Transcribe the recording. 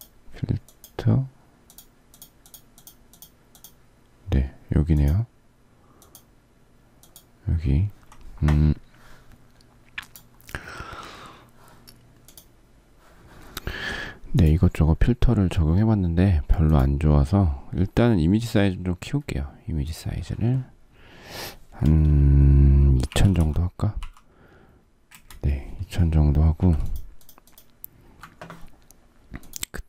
필터. 네, 여기네요. 여기. 네, 이것저것 필터를 적용해봤는데 별로 안 좋아서 일단은 이미지 사이즈를 좀 키울게요. 이미지 사이즈를 한 2000 정도 할까? 네, 2000 정도 하고